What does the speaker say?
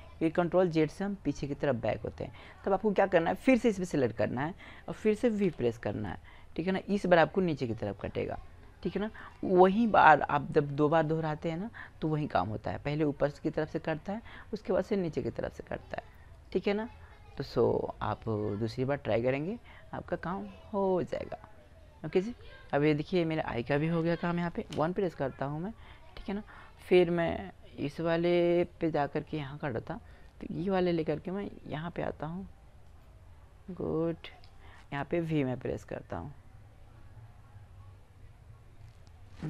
ये control Z से हम पीछे की तरफ बैक होते हैं। तब आपको क्या करना है, फिर से इसमें सेलेक्ट करना है और फिर से वी प्रेस करना है, ठीक है ना। इस बार आपको नीचे की तरफ कटेगा, ठीक है ना। वही बार आप जब 2 बार दोहराते हैं ना तो वही काम होता है, पहले ऊपर की तरफ से कटता है, उसके बाद से नीचे की तरफ से कटता है, ठीक है ना। तो आप दूसरी बार ट्राई करेंगे, आपका काम हो जाएगा। ओके जी। अब ये देखिए मेरा आई का भी हो गया काम। यहाँ पे 1 प्रेस करता हूँ मैं, ठीक है ना। फिर मैं इस वाले पे जा कर के यहाँ काटता, तो ये वाले लेकर के मैं यहाँ पे आता हूँ। गुड। यहाँ पे वी में प्रेस करता हूँ,